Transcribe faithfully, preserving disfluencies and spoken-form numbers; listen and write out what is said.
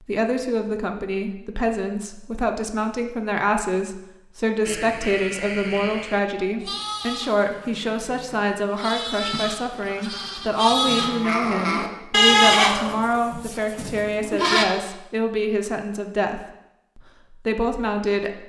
The other two of the company, the peasants, without dismounting from their asses, served as spectators of the mortal tragedy. In short, he shows such signs of a heart crushed by suffering that all we who know him believe that when tomorrow the fair Quiteria says yes, it will be his sentence of death. They both mounted